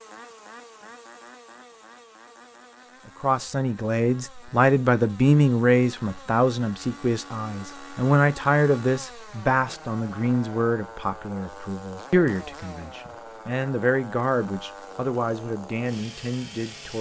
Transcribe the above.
Across sunny glades, lighted by the beaming rays from 1,000 obsequious eyes, and when I tired of this, basked on the green's word of popular approval, superior to convention, and the very garb which otherwise would have damned me tended toward